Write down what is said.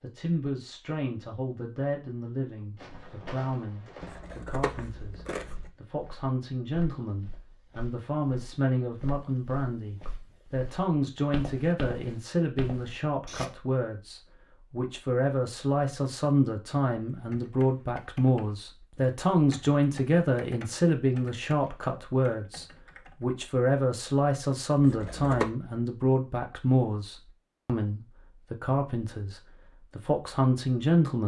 The timbers strain to hold the dead and the living, the ploughmen, the carpenters, the fox-hunting gentlemen, and the farmers smelling of mutton brandy. Their tongues join together in syllabing the sharp-cut words, which forever slice asunder time and the broad-backed moors. Their tongues join together in syllabing the sharp-cut words, which forever slice asunder time and the broad-backed moors. The carpenters, the fox-hunting gentlemen,